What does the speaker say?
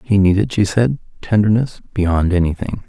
He needed, she said, tenderness beyond anything.